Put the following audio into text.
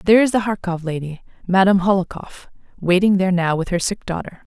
There is the Kharkov lady, Madame Holikov, waiting there now with her sick daughter.